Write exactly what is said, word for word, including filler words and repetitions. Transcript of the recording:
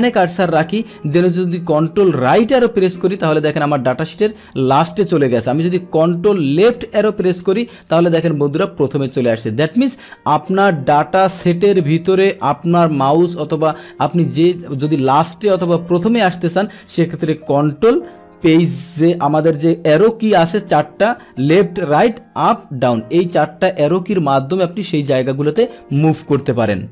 Cursor রাখি দেন যদি control right arrow press করি তাহলে দেখেন আমার ডাটাশিটের লাস্টে চলে গেছে। আমি যদি কন্ট্রোল লেফট অ্যারো প্রেস করি তাহলে দেখেন বন্ধুরা প্রথমে চলে আসছে। দ্যাট মিনস আপনার ডাটা সেটের ভিতরে আপনার মাউস অথবা আপনি যে যদি লাস্টে অথবা প্রথমে আসতে চান সেক্ষেত্রে কন্ট্রোল পেজ যে আমাদের যে অ্যারো কি আছে চারটা লেফট রাইট আপ ডাউন এই চারটা অ্যারো কির মাধ্যমে আপনি সেই জায়গাগুলোতে মুভ করতে পারেন।